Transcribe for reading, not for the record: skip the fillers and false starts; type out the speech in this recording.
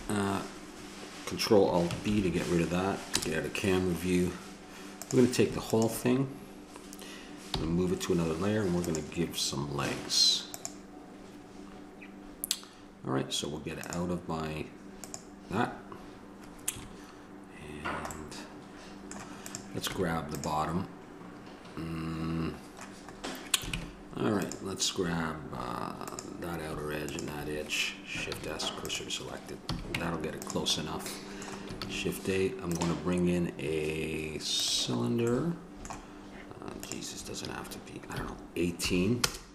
Control-Alt-B to get rid of that, to get out of camera view. We're going to take the whole thing and move it to another layer, and we're going to give some legs. Alright, so we'll get out of that. And let's grab the bottom. Alright, let's grab that outer edge and that edge. Shift S, cursor selected. That'll get it close enough. Shift A, I'm going to bring in a cylinder. Jesus, doesn't have to be, I don't know, 18.